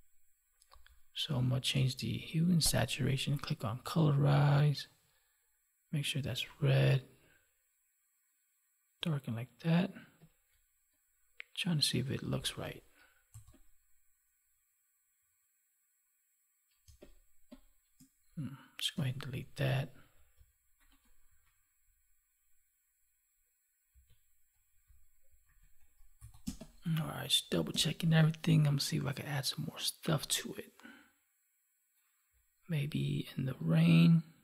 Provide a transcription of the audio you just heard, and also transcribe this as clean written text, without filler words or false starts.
So I'm going to change the hue and saturation, click on colorize, make sure that's red, darken like that. Trying to see if it looks right. Just go ahead and delete that. Alright, just double checking everything. I'm gonna see if I can add some more stuff to it. Maybe in the rain.